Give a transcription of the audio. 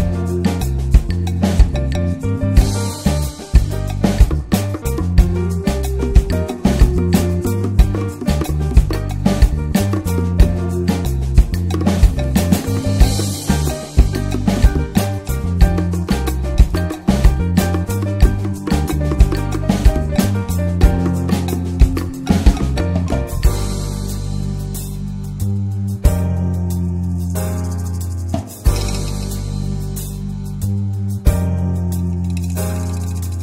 (no speech)